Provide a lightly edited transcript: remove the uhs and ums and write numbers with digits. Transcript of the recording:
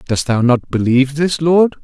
Dost thou not believe this, Lord?